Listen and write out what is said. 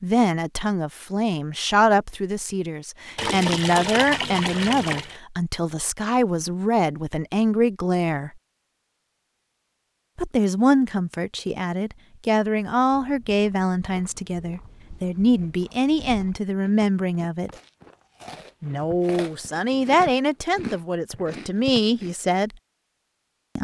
Then a tongue of flame shot up through the cedars, and another, until the sky was red with an angry glare. "But there's one comfort," she added, gathering all her gay valentines together. "There needn't be any end to the remembering of it." "No, sonny, that ain't a tenth of what it's worth to me," he said.